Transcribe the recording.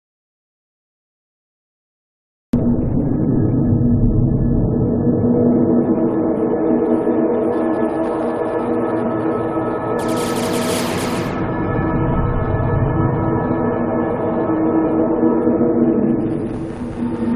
(no speech)